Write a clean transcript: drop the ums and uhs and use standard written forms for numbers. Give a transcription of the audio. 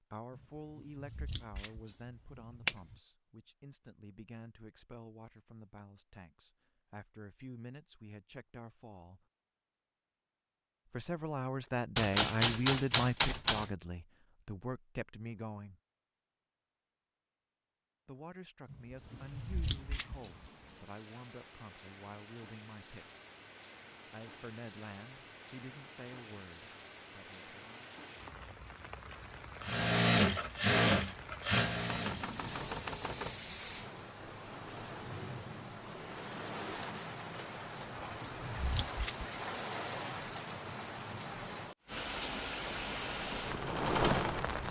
Our full electric power was then put on the pumps, which instantly began to expel water from the ballast tanks. After a few minutes we had checked our fall. For several hours that day I wielded my pick doggedly. The work kept me going. The water struck me as unusually cold, but I warmed up promptly while wielding my pick. As for Ned Land, he didn't say a word, but